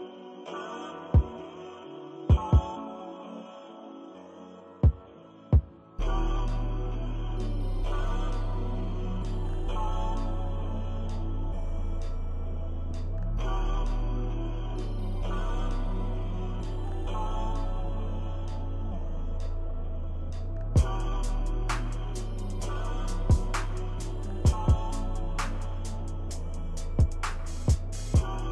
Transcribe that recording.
(no speech)